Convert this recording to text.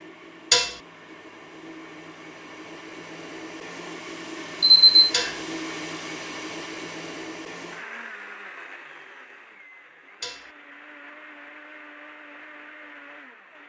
(no speech)